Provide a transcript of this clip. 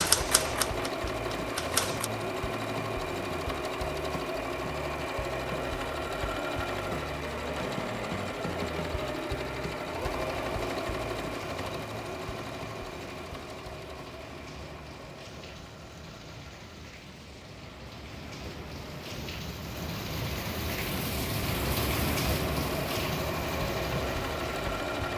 (no speech)